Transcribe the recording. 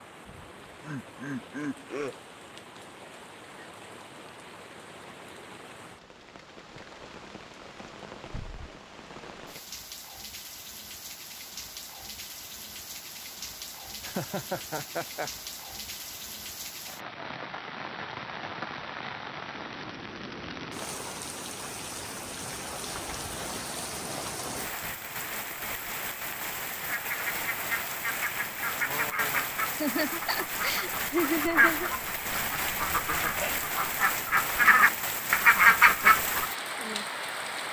(no speech)